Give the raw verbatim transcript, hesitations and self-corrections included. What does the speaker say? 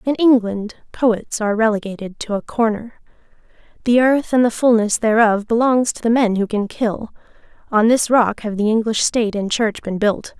In England, poets are relegated to a corner. The earth and the fullness thereof belongs to the men who can kill. On this rock have the English state and church been built.